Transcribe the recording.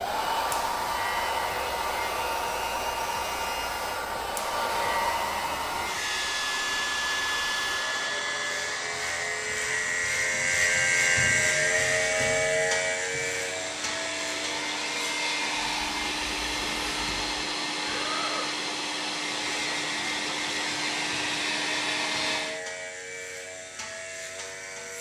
(no speech)